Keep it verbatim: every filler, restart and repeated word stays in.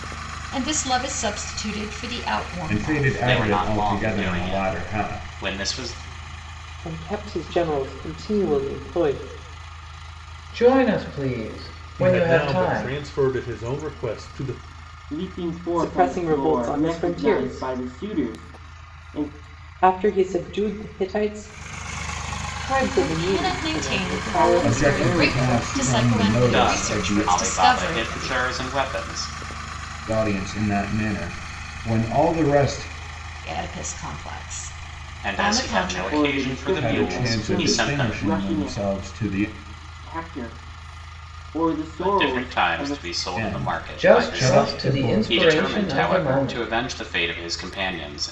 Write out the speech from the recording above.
And this love is substituted for the outworn. And faded out of it altogether in the latter half. When this was... And kept his generals continually employed. Join us, please, when you have time. He transferred at his own request to the... Leaping forth suppressing revolts on his frontiers. By the suitors. And after he subdued the Hittites, tribes of the Medes cannot maintain the power of his very great work to psychoanalytic research for its discovery. Hit the terrorism weapons. The audience in that manner, when all the rest... Oedipus complex. And as he had no occasion for the mules, he sent them themselves to the actor, or the sorrows at different times to be sold in the market. Just trust to the inspiration of the moment. He determined, however, to avenge the fate of his companions.